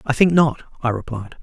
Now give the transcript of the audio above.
"I think not," I replied.